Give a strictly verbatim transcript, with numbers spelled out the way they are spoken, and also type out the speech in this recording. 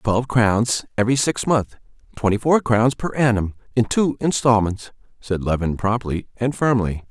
twelve crowns every six months, twenty-four crowns per annum, in two instalments," said Levin promptly and firmly.